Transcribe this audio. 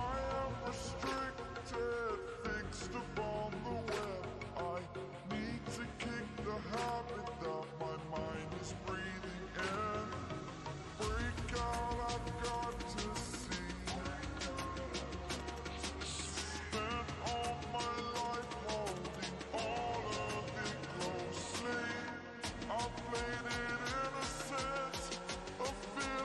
I am restricted, fixed upon the web. I need to kick the habit that my mind is breathing in. Break out, I've got to see. Spent all my life holding all of it closely. I played it innocent.